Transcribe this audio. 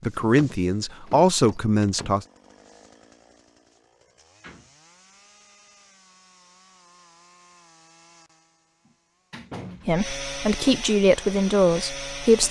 The Corinthians also commenced him and keep Juliet within doors. He